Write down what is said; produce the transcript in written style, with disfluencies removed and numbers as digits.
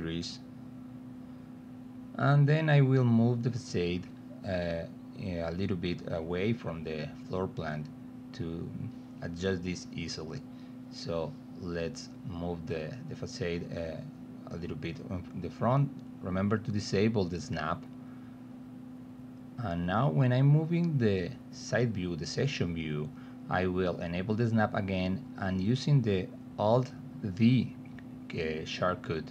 degrees, and then I will move the facade a little bit away from the floor plan to adjust this easily. So let's move the facade a little bit on the front. Remember to disable the snap. And now when I'm moving the side view, the section view, I will enable the snap again, and using the Alt-V shortcut